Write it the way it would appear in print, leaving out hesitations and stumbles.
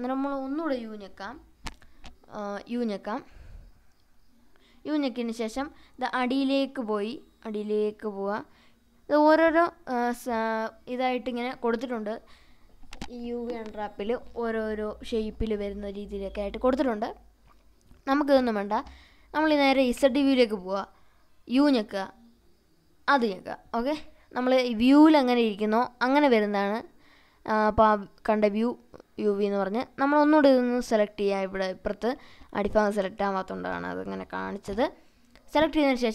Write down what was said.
നമ്മൾ ഒന്നുകൂടെ U ഞെക്കാം. U ഞെക്കിയതിന് ശേഷം ഇത് അടിയിലേക്ക് പോവുക. ഇത് ഓരോരോ ഇതായിട്ട് ഇങ്ങനെ കൊടുത്തിട്ടുണ്ട്. ഈ UV അൺറാപ്പിൽ ഓരോരോ ഷേപ്പിൽ വരുന്ന രീതിയിലൊക്കെ ആയിട്ട് കൊടുത്തിട്ടുണ്ട്. നമുക്കിതൊന്നും വേണ്ട. നമ്മൾ നേരെ ZViewയിലേക്ക് പോവുക. യു ഞെക്കുക, അത് ഞെക്കുക. ഓക്കെ, നമ്മൾ വ്യൂവിൽ എങ്ങനെ ഇരിക്കുന്നോ അങ്ങനെ വരുന്നതാണ്. അപ്പോൾ കണ്ട UV എന്ന് പറഞ്ഞ് നമ്മൾ ഒന്നുകൂടി ഇതൊന്ന് സെലക്ട് ചെയ്യുക. ഇവിടെ ഇപ്പുറത്ത് അടിഭാഗം സെലക്ട് ആവാത്തതുകൊണ്ടാണ് അതിങ്ങനെ കാണിച്ചത്. സെലക്ട് ചെയ്തതിന് ശേഷം